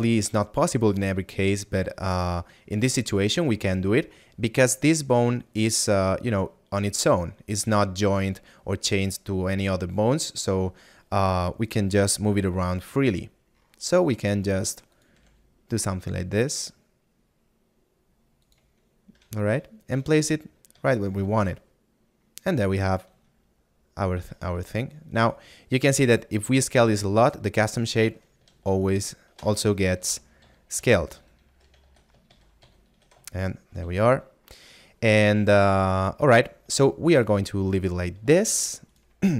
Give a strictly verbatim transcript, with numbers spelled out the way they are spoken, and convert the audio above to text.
It's not possible in every case, but uh, in this situation we can do it because this bone is, uh, you know, on its own. It's not joined or changed to any other bones, so uh, we can just move it around freely. So we can just do something like this. All right, and place it right where we want it. And there we have our, th our thing. Now, you can see that if we scale this a lot, the custom shape always also gets scaled. And there we are. And uh, all right, so we are going to leave it like this.